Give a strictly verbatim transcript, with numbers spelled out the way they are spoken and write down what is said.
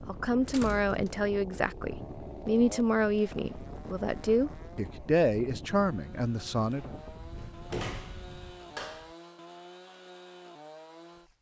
I'll come tomorrow and tell you exactly. Maybe tomorrow evening. Will that do? Each day is charming, and the sonnet